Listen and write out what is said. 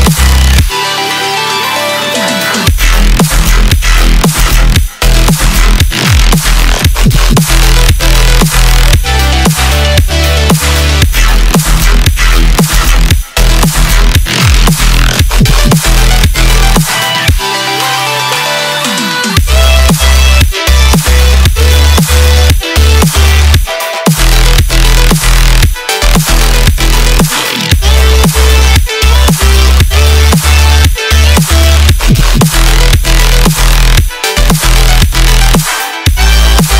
(no speech)